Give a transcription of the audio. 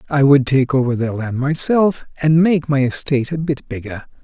I would take over the land myself and make my estate a bit bigger.